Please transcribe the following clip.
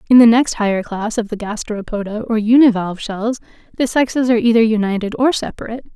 In the next higher class of the gastropoda or univalve shells, the sexes are either united or separate.